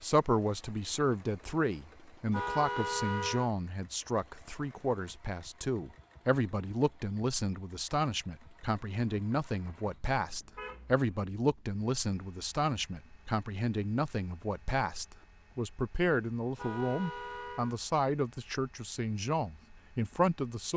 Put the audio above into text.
Supper was to be served at 3, and the clock of St. Jean had struck 2:15. Everybody looked and listened with astonishment, comprehending nothing of what passed. Everybody looked and listened with astonishment, comprehending nothing of what passed. Was prepared in the little room on the side of the Church of St. Jean, in front of the